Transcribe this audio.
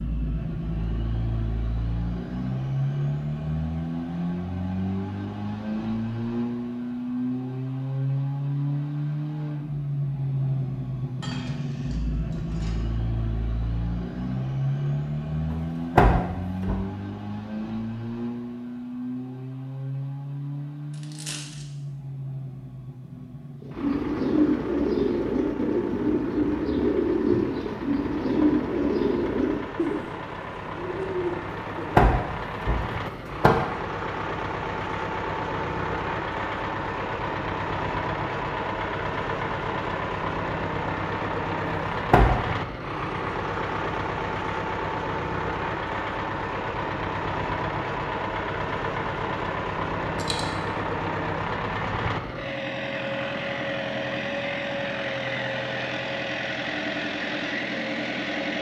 (no speech)